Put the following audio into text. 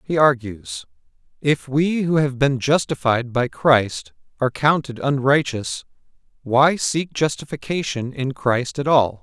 He argues, if we who have been justified by Christ are counted unrighteous, why seek justification in Christ at all?